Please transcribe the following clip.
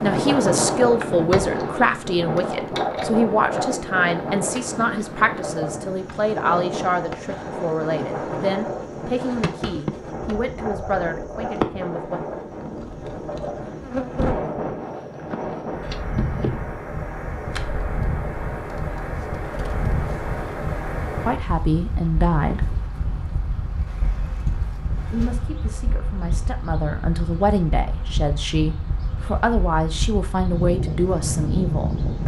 Now he was a skillful wizard, crafty and wicked, so he watched his time and ceased not his practices till he played Ali Shar the trick before related. Then, taking the key, he went to his brother and acquainted him with what... quite happy and died. "You must keep the secret from my stepmother until the wedding day," said she, "for otherwise she will find a way to do us some evil."